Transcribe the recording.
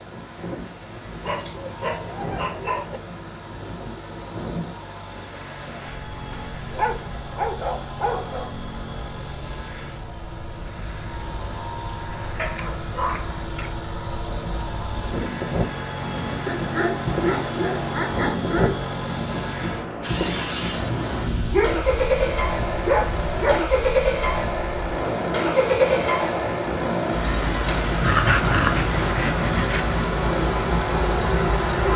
(no speech)